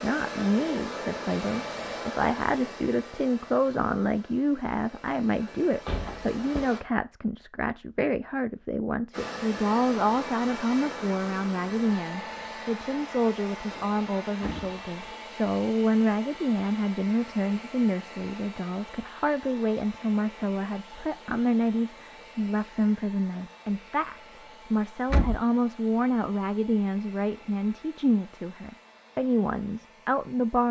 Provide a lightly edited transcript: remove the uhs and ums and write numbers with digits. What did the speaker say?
Not me, said Fido. If I had a suit of tin clothes on like you have, I might do it. But you know cats can scratch very hard if they want to. The dolls all sat upon the floor around Raggedy Ann, the tin soldier with his arm over her shoulder. So, when Raggedy Ann had been returned to the nursery, the dolls could hardly wait until Marcella had put on their nighties and left them for the night. In fact, Marcella had almost worn out Raggedy Ann's right hand teaching it to her. Tiny ones, out in the barn